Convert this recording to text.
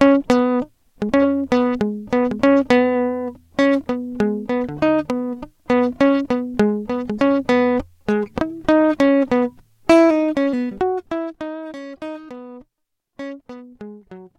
(no speech)